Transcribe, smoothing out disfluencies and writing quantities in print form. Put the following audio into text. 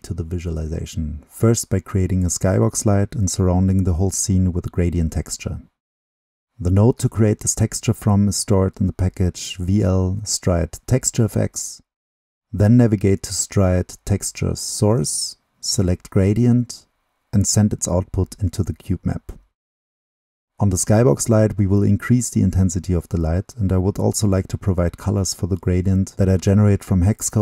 to the visualization, first by creating a skybox light and surrounding the whole scene with a gradient texture. The node to create this texture from is stored in the package VL Stride TextureFX. Then navigate to Stride Texture Source, select Gradient, and send its output into the cube map. On the skybox light, we will increase the intensity of the light, and I would also like to provide colors for the gradient that I generate from hex code